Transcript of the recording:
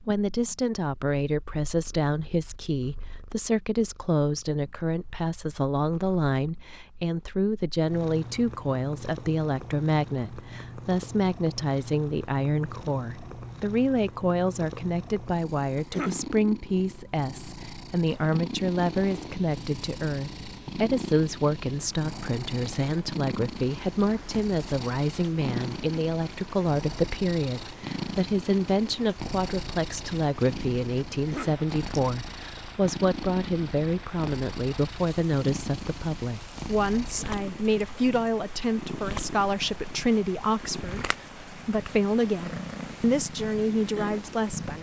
When the distant operator presses down his key, the circuit is closed and a current passes along the line and through the generally 2 coils of the electromagnet, thus magnetizing the iron core. The relay coils are connected by wire to the spring piece S, and the armature lever is connected to earth. Edison's work in stock printers and telegraphy had marked him as a rising man in the electrical art of the period, but his invention of quadruplex telegraphy in 1874 was what brought him very prominently before the notice of the public. Once I made a futile attempt for a scholarship at Trinity, Oxford, but failed again. In this journey he derived less benefit.